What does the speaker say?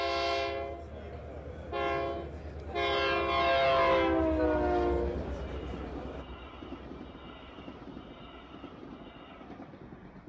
(no speech)